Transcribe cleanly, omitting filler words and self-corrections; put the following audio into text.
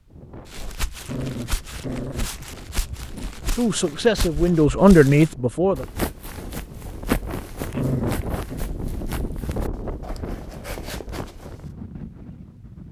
2 successive windows underneath before them.